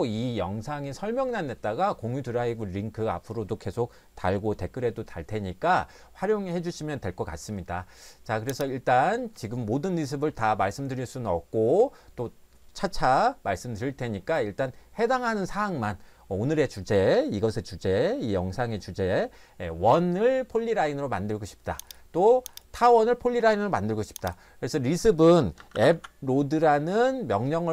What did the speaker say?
이 영상의 설명란에다가 공유 드라이브 링크 앞으로도 계속 달고 댓글에도 달 테니까 활용해 주시면 될 것 같습니다. 자, 그래서 일단 지금 모든 리습을 다 말씀드릴 수는 없고 또 차차 말씀드릴 테니까 일단 해당하는 사항만 오늘의 주제, 이것의 주제, 이 영상의 주제, 원을 폴리라인으로 만들고 싶다. 또 타원을 폴리라인으로 만들고 싶다. 그래서 리습은 앱 로드라는 명령을